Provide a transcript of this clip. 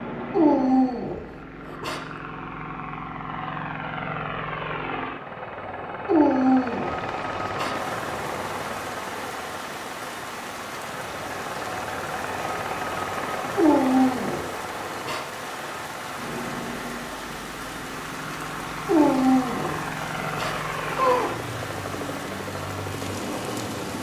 (no speech)